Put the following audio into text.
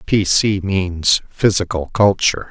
PC means physical culture.